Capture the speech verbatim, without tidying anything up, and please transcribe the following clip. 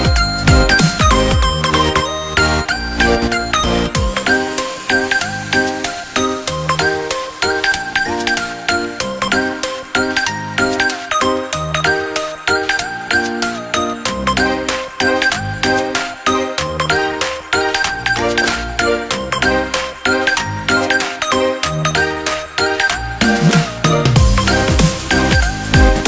(no speech)